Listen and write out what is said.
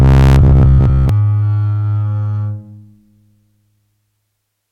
(no speech)